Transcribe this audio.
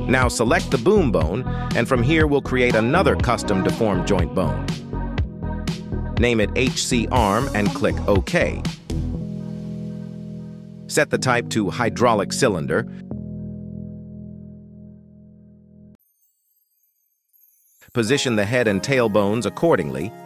Now select the boom bone, and from here we'll create another custom deformed joint bone. Name it HC arm and click OK. Set the type to hydraulic cylinder. Position the head and tail bones accordingly.